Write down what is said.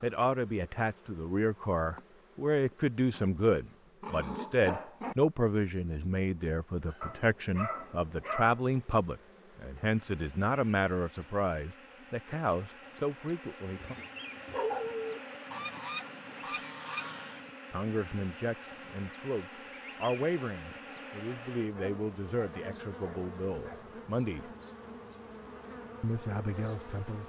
It ought to be attached to the rear car where it could do some good, but instead, no provision is made there for the protection of the traveling public, and hence it is not a matter of surprise that cows so frequently Congressman Jex and Float are wavering. It is believed they will desert the execrable bill Monday. Miss Abigail's temple